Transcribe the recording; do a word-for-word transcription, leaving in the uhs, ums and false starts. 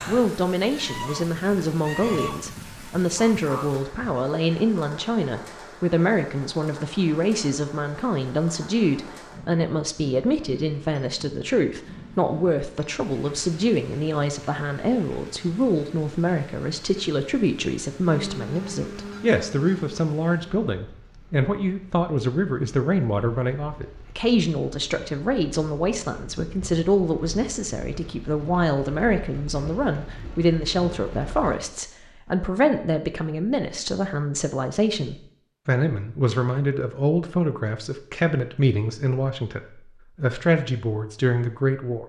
World domination was in the hands of Mongolians, and the centre of world power lay in inland China, with Americans one of the few races of mankind unsubdued, and it must be admitted, in fairness to the truth, not worth the trouble of subduing in the eyes of the Han airlords who ruled North America as titular tributaries of most magnificent. Yes, the roof of some large building. And what you thought was a river is the rainwater running off it. Occasional destructive raids on the wastelands were considered all that was necessary to keep the wild Americans on the run within the shelter of their forests, and prevent their becoming a menace to the Han civilization. Van Emmon was reminded of old photographs of cabinet meetings in Washington, of strategy boards during the Great War.